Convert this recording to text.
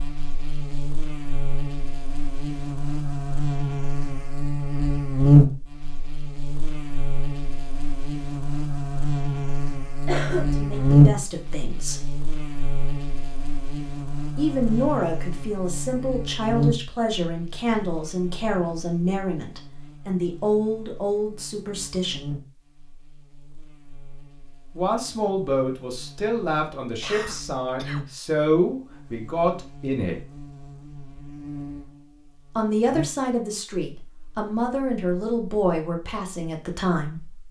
To make the best of things. Even Nora could feel a simple childish pleasure in candles and carols and merriment, and the old superstition. One small boat was still left on the ship's side, so we got in it. On the other side of the street, a mother and her little boy were passing at the time.